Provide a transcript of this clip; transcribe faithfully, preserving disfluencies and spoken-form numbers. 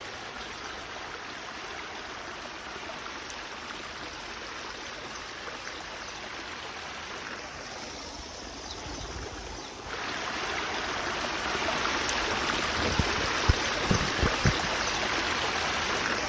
(no speech)